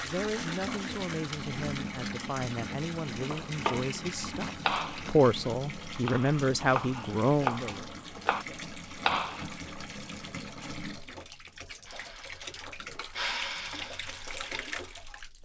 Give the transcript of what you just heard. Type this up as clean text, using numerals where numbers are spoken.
There is nothing so amazing to him as to find that anyone really enjoys his stuff. Poor soul, he remembers how he groaned over it.